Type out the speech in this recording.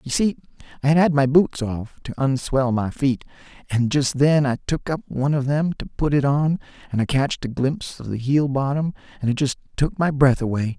You see, I had had my boots off to unswell my feet, and just then I took up one of them to put it on, and I catched a glimpse of the heel bottom, and it just took my breath away.